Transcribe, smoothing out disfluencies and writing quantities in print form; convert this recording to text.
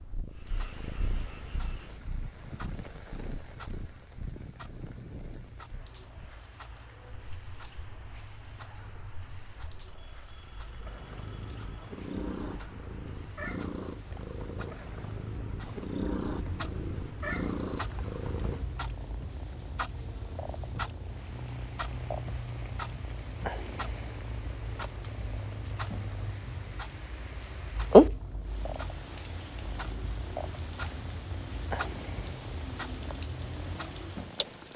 Oh,